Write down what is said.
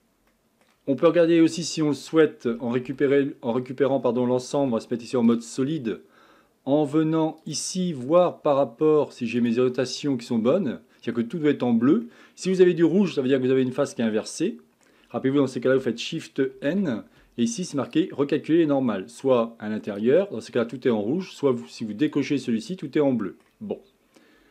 On peut regarder aussi si on le souhaite en récupérant l'ensemble. On va se mettre ici en mode solide. En venant ici voir par rapport si j'ai mes orientations qui sont bonnes. C'est-à-dire que tout doit être en bleu. Si vous avez du rouge, ça veut dire que vous avez une face qui est inversée. Rappelez-vous, dans ces cas-là, vous faites Shift-N. Et ici, c'est marqué recalculer normal. Soit à l'intérieur, dans ces cas-là, tout est en rouge. Soit si vous décochez celui-ci, tout est en bleu. Bon.